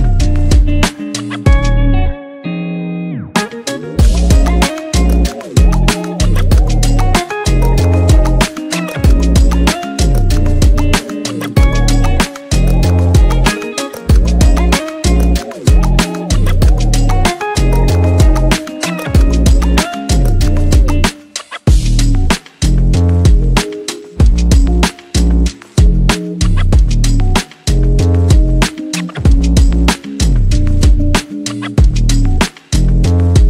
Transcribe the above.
(no speech)